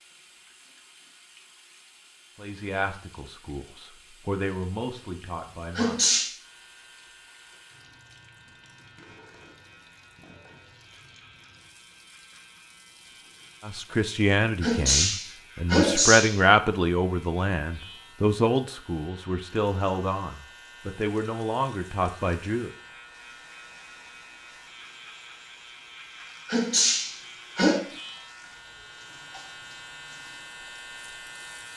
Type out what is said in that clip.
ecclesiastical schools, where they were mostly taught by monks. As Christianity came and was spreading rapidly over the land, those old schools were still held on, but they were no longer taught by Jews.